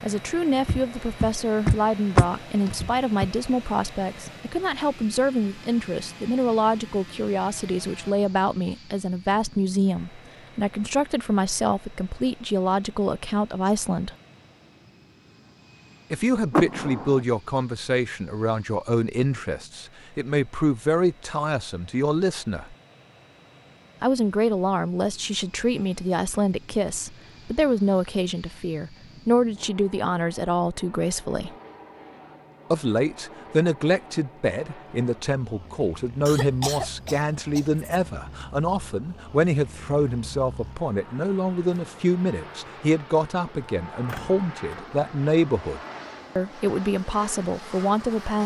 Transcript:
As a true nephew of the Professor Leidenbrock, and in spite of my dismal prospects, I could not help observing with interest the mineralogical curiosities which lay about me as in a vast museum, and I constructed for myself a complete geological account of Iceland. If you habitually build your conversation around your own interests, it may prove very tiresome to your listener. I was in great alarm lest she should treat me to the Icelandic kiss, but there was no occasion to fear, nor did she do the honors at all too gracefully. Of late, the neglected bed in the temple court had known him more scantily than ever, and often, when he had thrown himself upon it no longer than a few minutes, he had got up again and haunted that neighborhood. It would be impossible, for want of a